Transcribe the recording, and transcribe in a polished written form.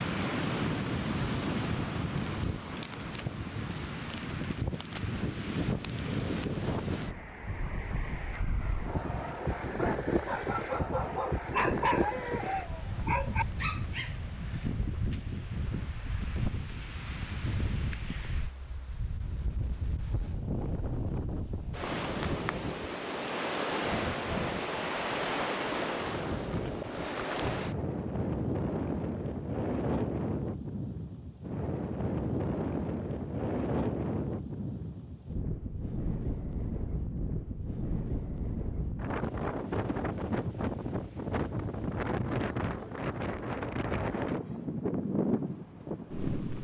(no speech)